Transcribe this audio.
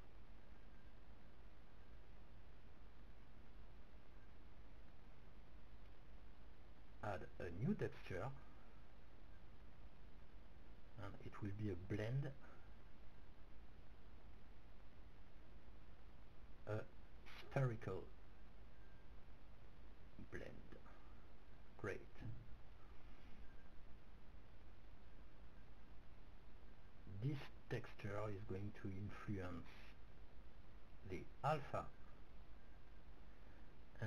Add a new texture, and it will be a blend, a spherical blend. Great. This texture is going to influence the alpha